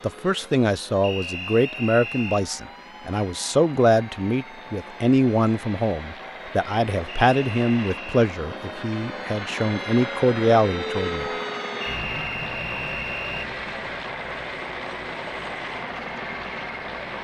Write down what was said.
The first thing I saw was the great American bison, and I was so glad to meet with anyone from home that I'd have patted him with pleasure if he had shown any cordiality toward me.